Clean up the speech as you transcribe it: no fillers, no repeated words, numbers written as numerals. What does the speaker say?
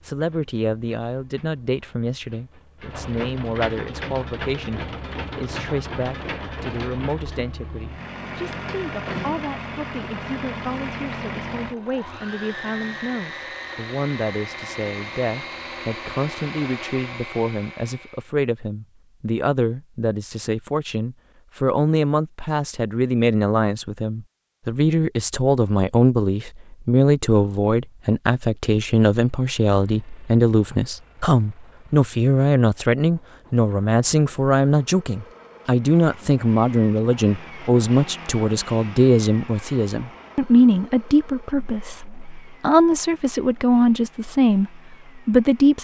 celebrity of the Isle did not date from yesterday. Its name, or rather its qualification, is traced back to the remotest antiquity. Just think of all that healthy, exuberant volunteer service going to waste under the asylum's nose. The one, that is to say, Death, had constantly retreated before him, as if afraid of him. The other, that is to say, Fortune, for only a month past had really made an alliance with him. The reader is told of my own belief merely to avoid an affectation of impartiality and aloofness. Come, no fear, I am not threatening, nor romancing, for I am not joking. I do not think modern religion owes much to what is called deism or theism. Meaning, a deeper purpose. On the surface it would go on just the same, but the deep